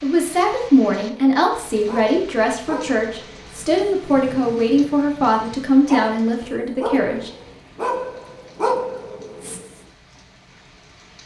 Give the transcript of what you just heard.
It was Sabbath morning, and Elsie, ready, dressed for church, stood in the portico waiting for her father to come down and lift her into the carriage.